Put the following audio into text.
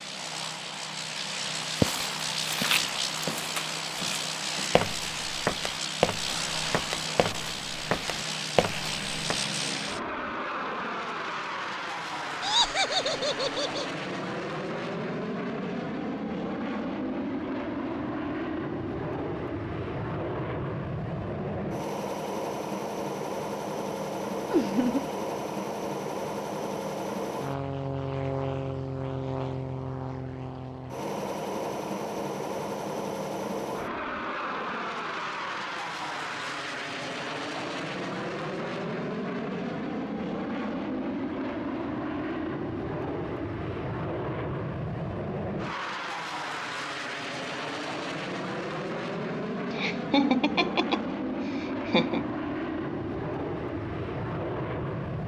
(no speech)